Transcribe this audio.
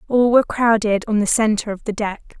All were crowded on the centre of the deck.